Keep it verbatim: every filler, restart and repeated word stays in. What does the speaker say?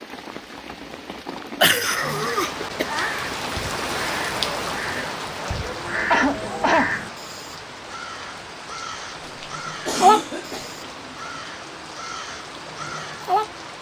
(no speech)